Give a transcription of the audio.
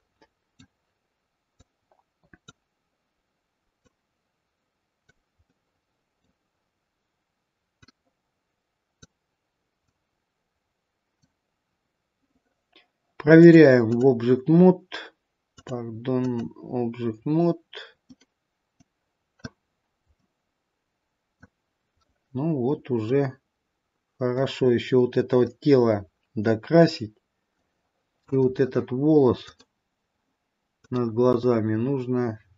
Проверяем в Object Mode. Object Mode. Ну вот уже хорошо. Еще вот это вот тело докрасить. И вот этот волос над глазами нужно